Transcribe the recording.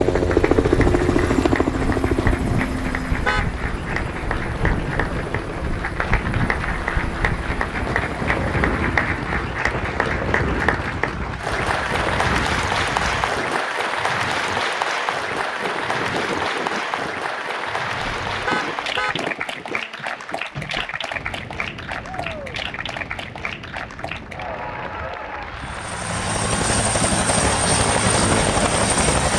(no speech)